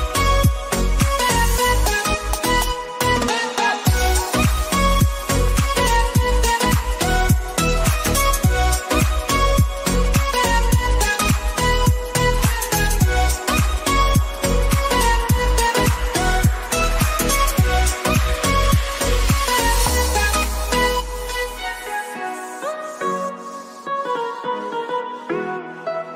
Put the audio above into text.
(no speech)